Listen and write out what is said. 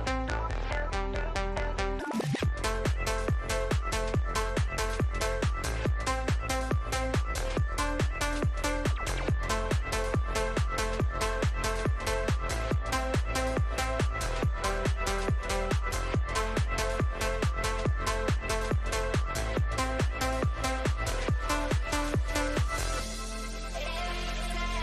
(no speech)